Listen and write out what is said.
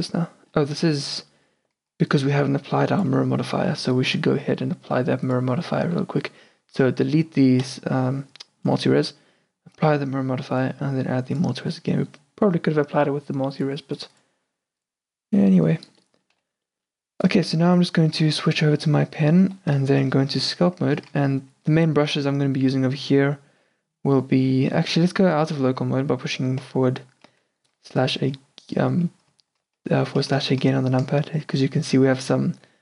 now. Oh, this is because we haven't applied our mirror modifier, so we should go ahead and apply that mirror modifier real quick. So delete these multi-res, apply the mirror modifier, and then add the multi-res again. We probably could have applied it with the multi-res, but anyway. Okay, so now I'm just going to switch over to my pen and then go into sculpt mode, and the main brushes I'm going to be using over here will be, actually let's go out of local mode by pushing forward /a again on the numpad, because you can see we have some